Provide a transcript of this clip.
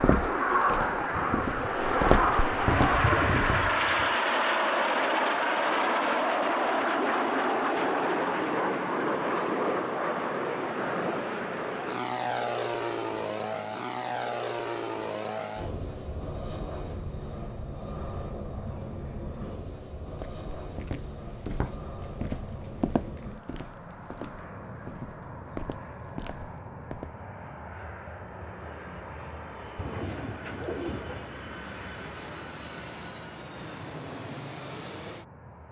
(no speech)